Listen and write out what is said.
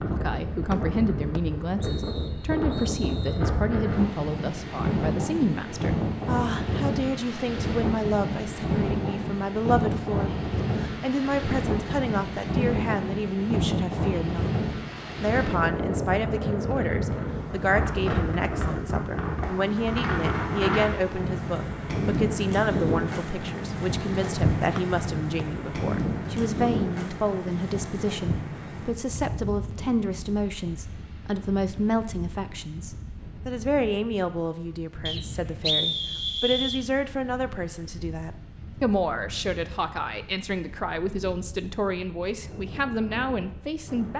Hawkeye, who comprehended their meaning glances, turned and perceived that his party had been followed thus far by the singing master. "Ah, how dared you think to win my love by separating me from my beloved Florine, and in my presence cutting off that dear hand that even you should have feared not?" Thereupon, in spite of the king's orders, the guards gave him an excellent supper, and when he had eaten it, he again opened his book, but could see none of the wonderful pictures, which convinced him that he must have been dreaming before. She was vain and bold in her disposition, but susceptible of the tenderest emotions and of the most melting affections. "That is very amiable of you, dear prince," said the fairy, "but it is reserved for another person to do that." "More," shouted Hawkeye, answering the cry with his own stentorian voice. "We have them now in face and back